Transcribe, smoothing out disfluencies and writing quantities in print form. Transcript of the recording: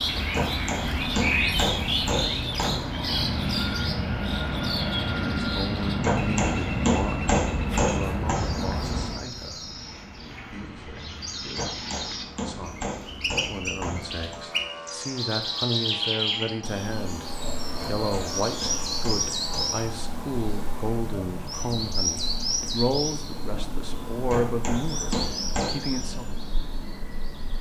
See, that honey is there ready to hand. Yellow, white, good, ice, cool, golden, calm honey. Rolls the restless orb of the moon, keeping itself.